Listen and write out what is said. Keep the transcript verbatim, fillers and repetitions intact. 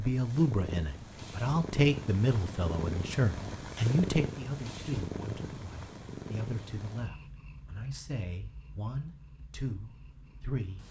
be a lubra in it. But I'll take the middle fellow in the shirt, and you take the other two, one to the right, the other to the left. When I say one, two, three,